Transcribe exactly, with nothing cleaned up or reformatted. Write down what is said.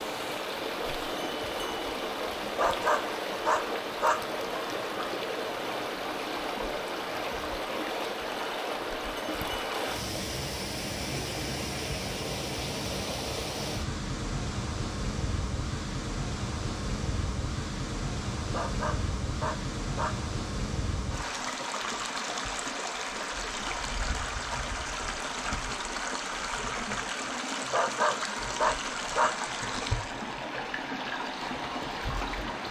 (no speech)